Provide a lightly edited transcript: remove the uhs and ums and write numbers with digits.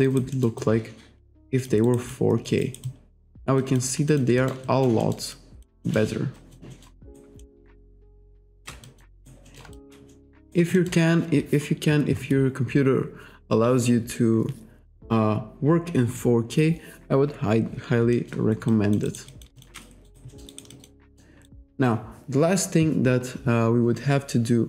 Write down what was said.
they would look like if they were 4K. Now we can see that they are a lot better. If your computer allows you to work in 4K, I would highly recommend it. Now, the last thing that we would have to do